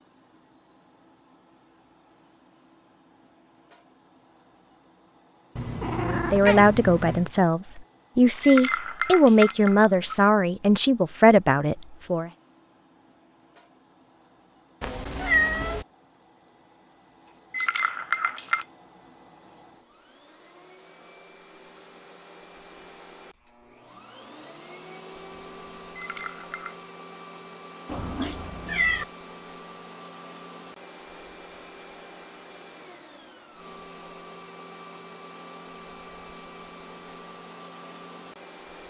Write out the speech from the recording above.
They were allowed to go by themselves. You see, it will make your mother sorry, and she will fret about it, Flora.